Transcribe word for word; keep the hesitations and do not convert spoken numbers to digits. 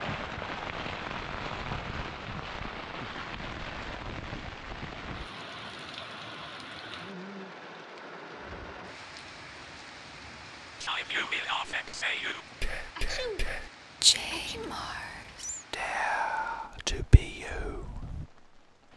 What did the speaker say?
J Mars. Dare to be you.